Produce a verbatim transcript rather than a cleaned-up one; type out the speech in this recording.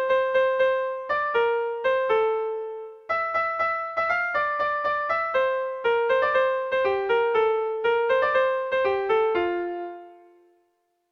(no speech)